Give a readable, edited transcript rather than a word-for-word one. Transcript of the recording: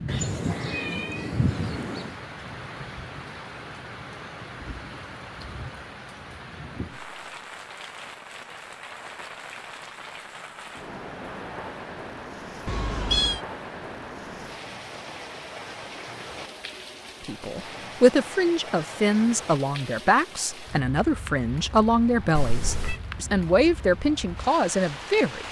People, with a fringe of fins along their backs and another fringe along their bellies, and wave their pinching claws in a very